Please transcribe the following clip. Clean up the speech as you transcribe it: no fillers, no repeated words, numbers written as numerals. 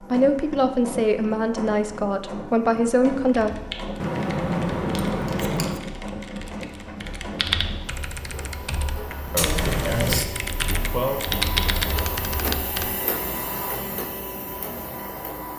I know people often say a man denies God when by his own conduct